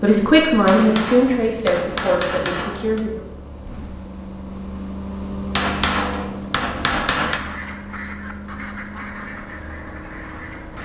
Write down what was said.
But his quick mind had soon traced out the course that would secure his own.